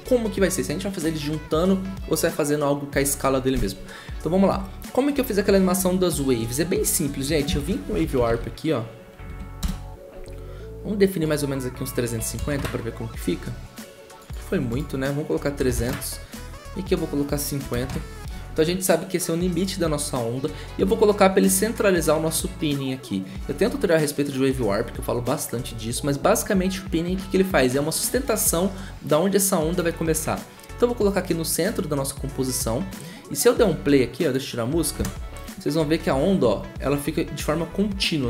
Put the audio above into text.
como que vai ser, se a gente vai fazer ele juntando ou se vai fazendo algo com a escala dele mesmo. Então vamos lá, como é que eu fiz aquela animação das waves? É bem simples, gente, eu vim com o Wave Warp aqui, ó. Vamos definir mais ou menos aqui uns 350 para ver como que fica. Foi muito, né? Vamos colocar 300. E aqui eu vou colocar 50. Então a gente sabe que esse é o limite da nossa onda. E eu vou colocar para ele centralizar o nosso pinning aqui. Eu tento tutorial a respeito de Wave Warp, que eu falo bastante disso. Mas basicamente o pinning, o que ele faz? É uma sustentação da onde essa onda vai começar. Então eu vou colocar aqui no centro da nossa composição. E se eu der um play aqui, ó, deixa eu tirar a música. Vocês vão ver que a onda, ó, ela fica de forma contínua.